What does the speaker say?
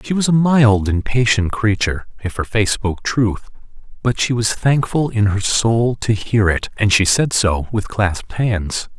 She was a mild and patient creature, if her face spoke truth, but she was thankful in her soul to hear it, and she said so with clasped hands.